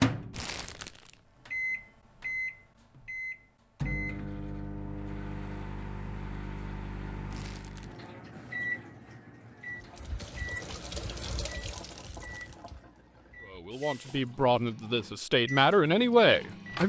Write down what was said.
We'll want to be brought into this estate matter in any way.